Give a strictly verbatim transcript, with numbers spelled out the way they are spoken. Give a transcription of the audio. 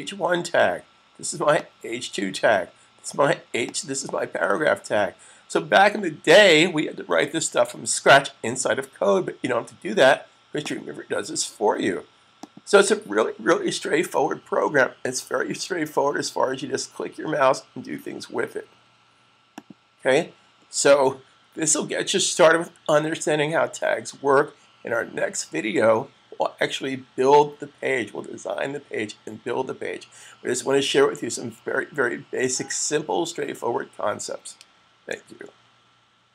H one tag. This is my H two tag. This is my H. This is my paragraph tag. So back in the day, we had to write this stuff from scratch inside of code, but you don't have to do that because Dreamweaver does this for you. So it's a really, really straightforward program. It's very straightforward as far as you just click your mouse and do things with it. Okay, so this will get you started with understanding how tags work. In our next video, we'll actually build the page. We'll design the page and build the page. We just want to share with you some very, very basic, simple, straightforward concepts. Thank you.